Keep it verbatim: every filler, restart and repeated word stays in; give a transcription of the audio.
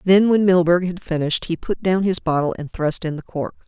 Then when Milburgh had finished, he put down his bottle and thrust in the cork.